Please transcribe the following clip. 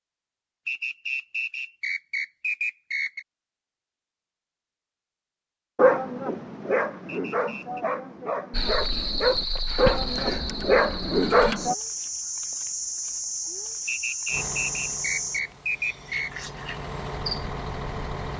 (no speech)